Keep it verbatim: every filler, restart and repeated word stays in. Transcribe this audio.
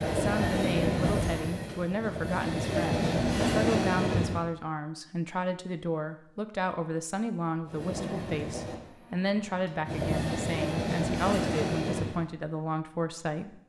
The sound of the name, little Teddy, who had never forgotten his friend, struggled down from his father's arms and trotted to the door, looked out over the sunny lawn with a wistful face, and then trotted back again, saying, as he always did when disappointed at the longed-for sight,